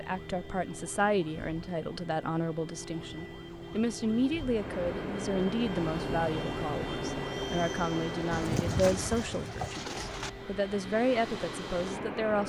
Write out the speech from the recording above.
act our part in society are entitled to that honorable distinction, it must immediately occur that these are indeed the most valuable qualities, and are commonly denominated those social virtues, but that this very epithet supposes that there are also